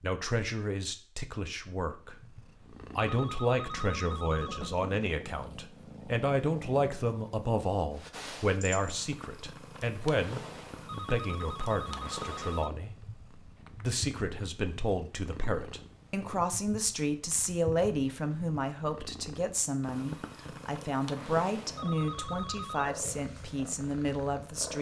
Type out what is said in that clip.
Now treasure is ticklish work. I don't like treasure voyages on any account, and I don't like them above all when they are secret, and when, begging your pardon, Mr. Trelawney, the secret has been told to the parrot. In crossing the street to see a lady from whom I hoped to get some money, I found a bright new 25-cent piece in the middle of the street.